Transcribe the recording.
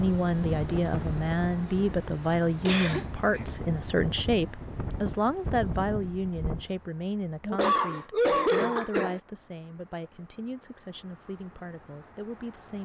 anyone the idea of a man be but the vital union of parts in a certain shape, as long as that vital union and shape remain in a concrete, no otherwise the same, but by a continued succession of fleeting particles, it will be the same